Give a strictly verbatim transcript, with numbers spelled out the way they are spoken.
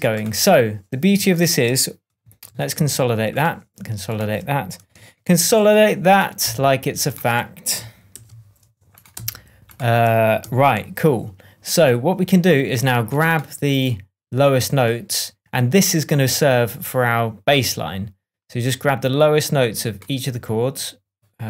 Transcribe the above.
going. So the beauty of this is, let's consolidate that, consolidate that, consolidate that like it's a fact. Uh, right, cool. So what we can do is now grab the lowest notes, and this is going to serve for our bass line. So you just grab the lowest notes of each of the chords. Uh,